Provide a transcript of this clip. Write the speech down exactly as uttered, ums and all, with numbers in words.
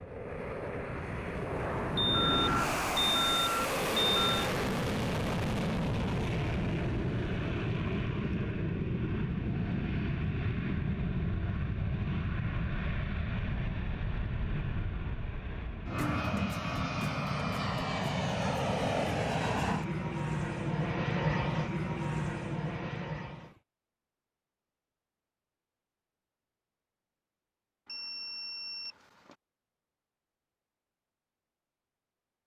(no speech)